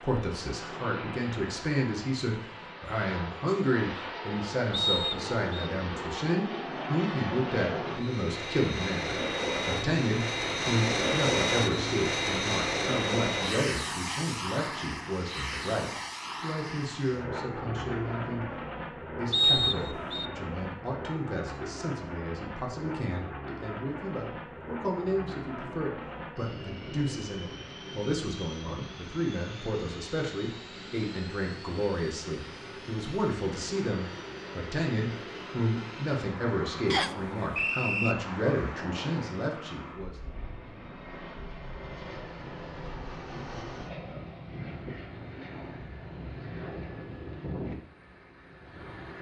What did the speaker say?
Porthos's heart began to expand as he said, "I am hungry," and he sat himself beside Madame Truchen, whom he looked at in the most killing manner. D'Artagnan, whom nothing ever escaped from mind how much relish Truchen's left cheek was in the right. "Life, monsieur," said Planchet, laughing, "is capital, which a man ought to invest as sensibly as he possibly can, to end with you love, or call me names if you prefer, but the deuce is in it." While this was going on, the three men, Porthos especially, ate and drank gloriously. It was wonderful to see them. D'Artagnan, whom nothing ever escaped, remarked how much redder Truchen's left cheek was.